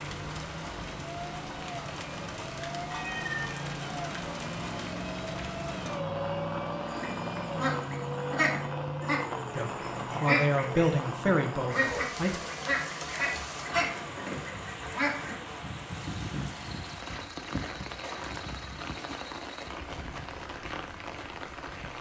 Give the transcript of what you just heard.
While they are building a ferry boat,